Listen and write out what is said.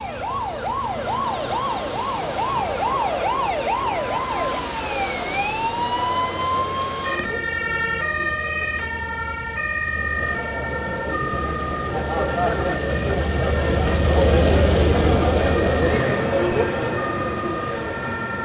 (no speech)